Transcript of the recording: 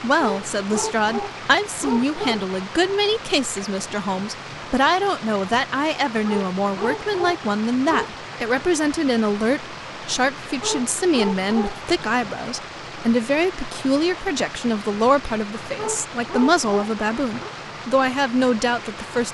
"Well," said Lestrade, "I've seen you handle a good many cases, Mr. Holmes, but I don't know that I ever knew a more workmanlike one than that." It represented an alert, sharp-featured simian man with thick eyebrows, and a very peculiar projection of the lower part of the face, like the muzzle of a baboon, though I have no doubt that the first